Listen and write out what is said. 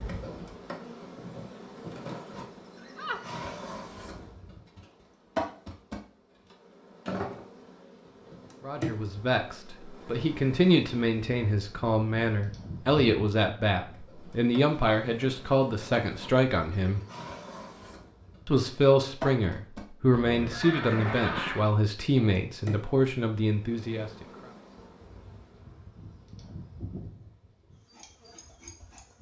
Roger was vexed, but he continued to maintain his calm manner. Elliot was at bat, and the umpire had just called the second strike on him. This was Phil Springer, who remained seated on the bench while his teammates and a portion of the enthusiastic crowd